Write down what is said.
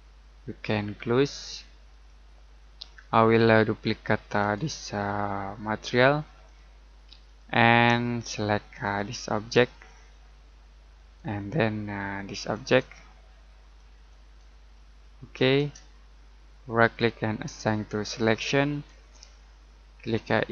we can close. I will duplicate this material and select this object, and then this object. Okay, right click and assign to selection, click